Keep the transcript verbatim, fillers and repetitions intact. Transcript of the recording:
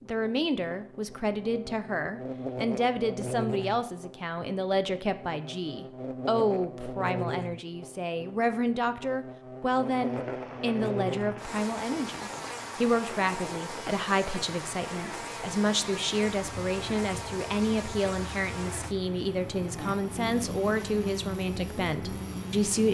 The remainder was credited to her and debited to somebody else's account in the ledger kept by G. Oh, primal energy, you say. Reverend Doctor? Well then, in the ledger of primal energy. He worked rapidly, at a high pitch of excitement, as much through sheer desperation as through any appeal inherent in the scheme, either to his common sense or to his romantic bent. G sued